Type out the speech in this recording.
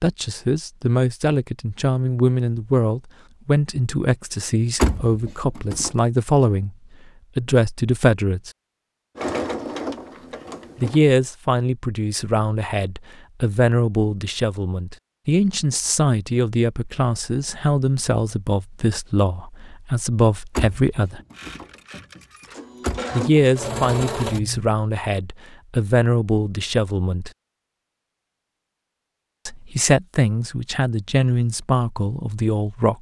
Duchesses, the most delicate and charming women in the world, went into ecstasies over couplets like the following, addressed to the Federates. The years finally produce around a head a venerable dishevelment. The ancient society of the upper classes held themselves above this law, as above every other. The years finally produce around a head a venerable dishevelment. He said things which had the genuine sparkle of the old rock.